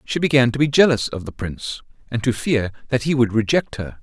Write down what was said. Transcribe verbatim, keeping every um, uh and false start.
she began to be jealous of the prince, and to fear that he would reject her.